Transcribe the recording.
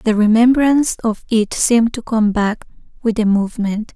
The remembrance of it seemed to come back with the movement.